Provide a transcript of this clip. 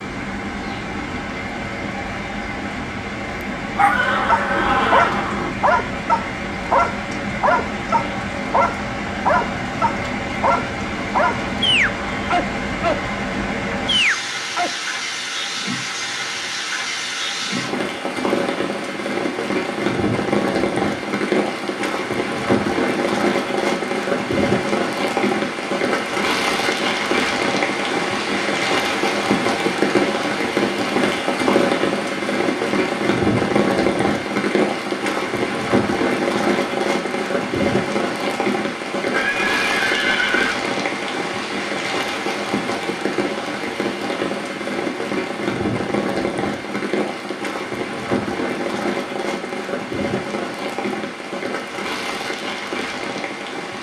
(no speech)